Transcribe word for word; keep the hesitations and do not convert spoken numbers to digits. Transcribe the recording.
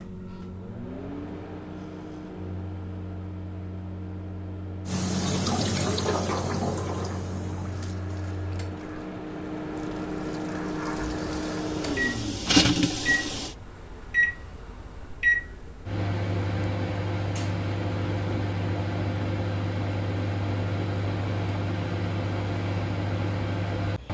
(no speech)